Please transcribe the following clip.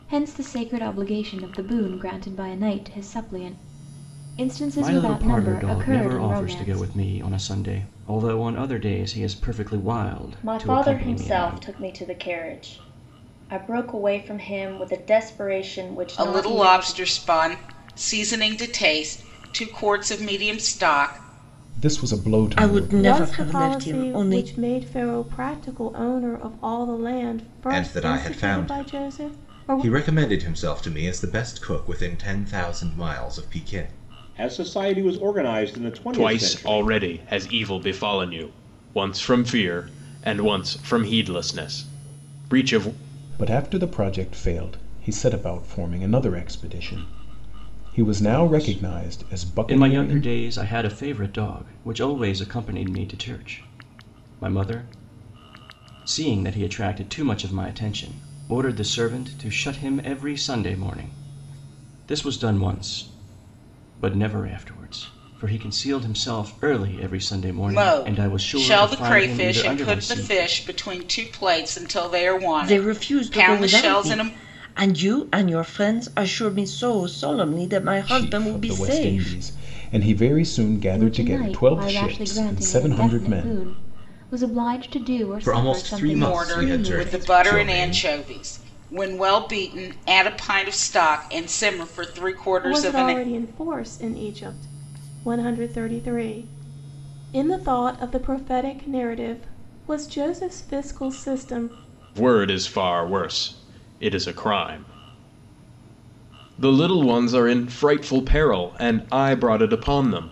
Hence the sacred obligation of the boon granted by a knight to his suppliant. Instances without number occurred in romance. My little parlor dog never offers to go with me on a Sunday, although on other days he is perfectly wild. My father himself took me to the carriage. I broke away from him with a desperation which... A little lobster spawn, seasoning to taste, 2 quarts of medium stock. This was a blow to me. I would never have left him, only... which made Pharaoh practical owner of all the land first and that I had found by Joseph? He recommended himself to me as the best cook within 10,000 miles of Pekin. As society was organized in the 20th century... Twice already has evil befallen you, once from fear, and once from heedlessness. Breach of... But after the project failed, he set about forming another expedition. He was now recognized as Buccaneer... In my younger days, I had a favorite dog, which always accompanied me to church. My mother, seeing that he attracted too much of my attention, ordered the servant to shut him every Sunday morning. This was done once, but never afterwards, for he concealed himself early every Sunday morning, and I was sure shell to find him either under my seat. Shell the crayfish and cook the fish between 2 plates until they are wanted. They refused to pound the shells in them. And you and your friends assured me so solemnly that my husband will be safe. Indies, and he very soon gathered together 12 ships and 700 men. Was obliged to do or for almost 3 months with the butter and anchovies. When well beaten, add a pint of stock and simmer for 3/4 of an hour. Was already in force in Egypt. 133. In the thought of the prophetic narrative was Joseph's fiscal system. Word is far worse. It is a crime. The little ones are in frightful peril, and I brought it upon them.